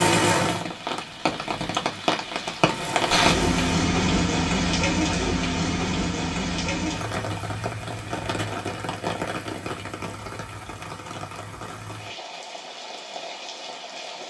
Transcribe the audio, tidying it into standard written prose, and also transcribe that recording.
(no speech)